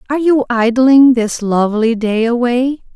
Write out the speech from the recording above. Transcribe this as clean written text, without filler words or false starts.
Are you idling this lovely day away?